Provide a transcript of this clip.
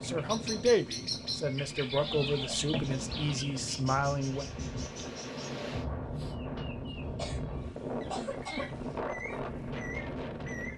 Sir Humphrey Davy, said Mr. Brooke over the soup in his easy, smiling way.